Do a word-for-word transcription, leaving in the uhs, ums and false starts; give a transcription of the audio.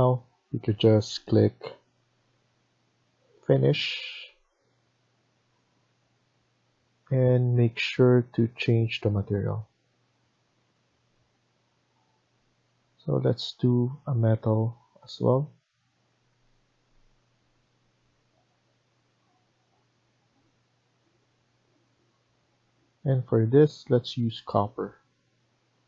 Now you could just click finish and make sure to change the material. So let's do a metal as well. And for this, let's use copper.